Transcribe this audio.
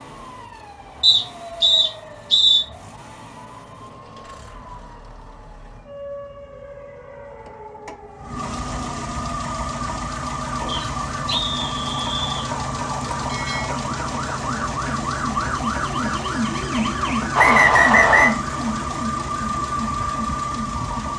(no speech)